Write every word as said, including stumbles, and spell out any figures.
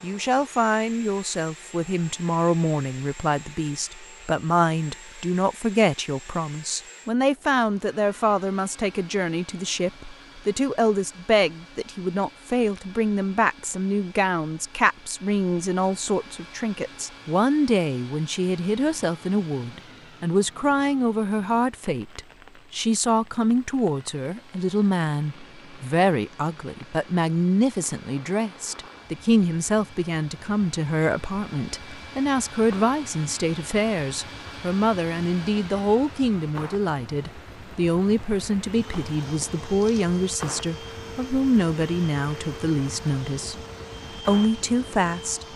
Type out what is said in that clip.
"You shall find yourself with him tomorrow morning," replied the beast. "But mind, do not forget your promise." When they found that their father must take a journey to the ship, the two eldest begged that he would not fail to bring them back some new gowns, caps, rings, and all sorts of trinkets. One day, when she had hid herself in a wood, and was crying over her hard fate, she saw coming towards her a little man, very ugly but magnificently dressed. The king himself began to come to her apartment and ask her advice in state affairs. Her mother, and indeed the whole kingdom, were delighted. The only person to be pitied was the poor younger sister, of whom nobody now took the least notice. Only too fast,